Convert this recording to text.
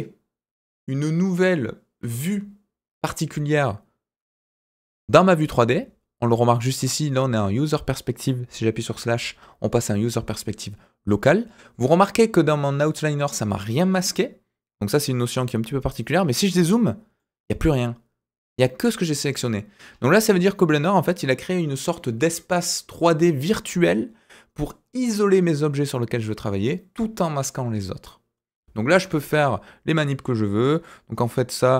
une nouvelle vue particulière dans ma vue 3D. On le remarque juste ici, là on est en user perspective. Si j'appuie sur slash, on passe à un user perspective local. Vous remarquez que dans mon outliner, ça m'a rien masqué. Donc ça, c'est une notion qui est un petit peu particulière. Mais si je dézoome, il n'y a plus rien. Il n'y a que ce que j'ai sélectionné. Donc là, ça veut dire que Blender, en fait, il a créé une sorte d'espace 3D virtuel pour isoler mes objets sur lesquels je veux travailler, tout en masquant les autres. Donc là, je peux faire les manips que je veux. Donc en fait, ça,